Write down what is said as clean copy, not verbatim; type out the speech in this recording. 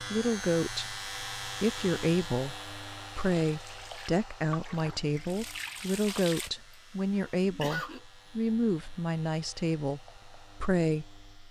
Little goat, if you're able, pray, deck out my table. Little goat, when you're able, remove my nice table. Pray,